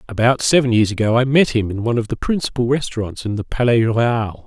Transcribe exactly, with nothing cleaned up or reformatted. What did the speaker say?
About seven years ago I met him in one of the principal restaurants in the Palais Royal.